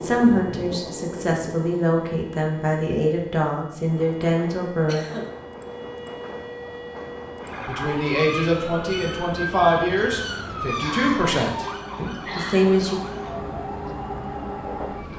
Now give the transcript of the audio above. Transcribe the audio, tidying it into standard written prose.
Some hunters successfully locate them by the aid of dogs in their dens or burrows. Between the ages of 20 and 25 years, 52%. The same as you.